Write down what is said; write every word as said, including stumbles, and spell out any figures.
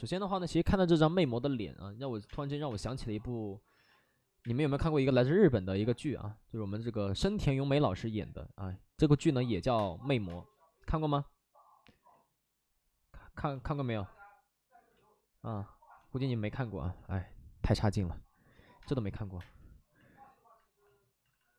首先的话呢，其实看到这张魅魔的脸啊，让我突然间让我想起了一部，你们有没有看过一个来自日本的一个剧啊？就是我们这个深田咏美老师演的啊，这个剧呢也叫魅魔，看过吗？看看过没有？啊，估计你没看过啊，哎，太差劲了，这都没看过。